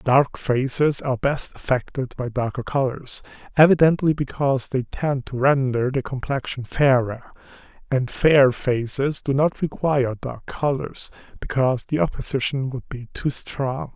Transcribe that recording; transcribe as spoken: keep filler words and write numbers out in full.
Dark faces are best affected by darker colors, evidently because they tend to render the complexion fairer, and fair faces do not require dark colors, because the opposition would be too strong.